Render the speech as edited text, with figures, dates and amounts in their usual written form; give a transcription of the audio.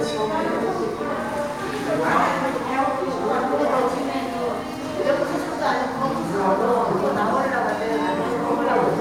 (no speech)